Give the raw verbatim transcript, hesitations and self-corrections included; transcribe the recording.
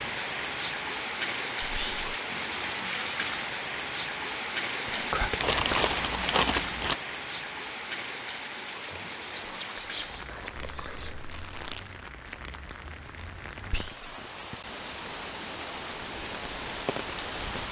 (no speech)